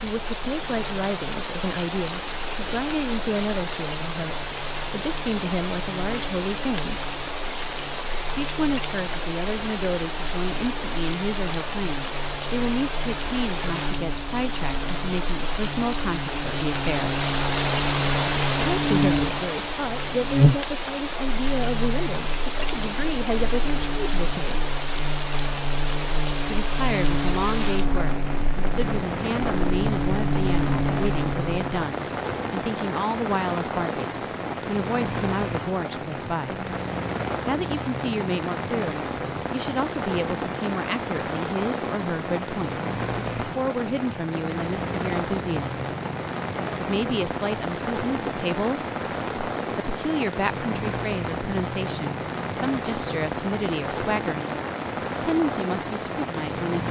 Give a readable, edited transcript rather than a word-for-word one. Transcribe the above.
With the snake-like writhings of an idea, he glided into another scene of the heart, but this seemed to him like a large holy thing. Each one is hurt with the other's inability to join instantly in his or her plans. They will need to take pains not to get sidetracked into making a personal contest of the affair. Catching her is very hot, yet there is not the slightest idea of resemblance. To such a degree has everything changed with me. He was tired with a long day's work, and stood with his hand on the mane of one of the animals, waiting till they had done, and thinking all the while of Barbie, when a voice came out of the gorge close by. Now that you can see your mate more clearly, you should also be able to see more accurately his or her good points, which before were hidden from you in the midst of your enthusiasm. It may be a slight uncouthness at table, a peculiar back country phrase or pronunciation, some gesture of timidity or swaggering. This tendency must be scrutinized when